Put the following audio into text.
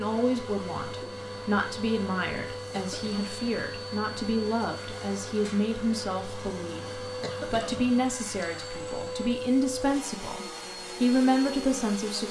He always would want, not to be admired, as he had feared, not to be loved, as he had made himself believe, but to be necessary to people, to be indispensable. He remembered the sense of